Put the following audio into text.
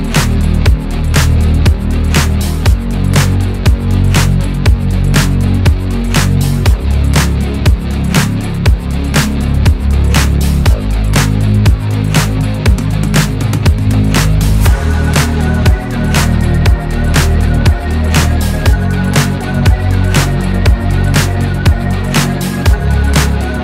(no speech)